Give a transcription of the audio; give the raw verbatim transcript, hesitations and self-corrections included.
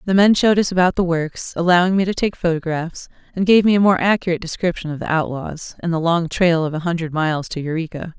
The men showed us about the works, allowing me to take photographs, and gave me a more accurate description of the outlaws and the long trail of a hundred miles to Eureka.